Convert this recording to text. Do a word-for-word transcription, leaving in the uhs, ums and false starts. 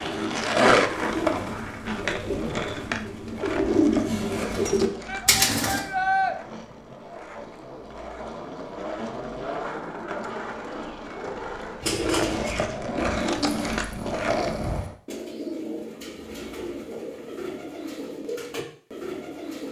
(no speech)